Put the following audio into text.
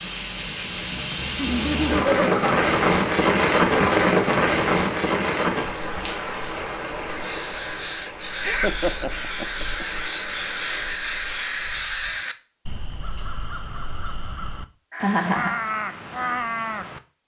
(no speech)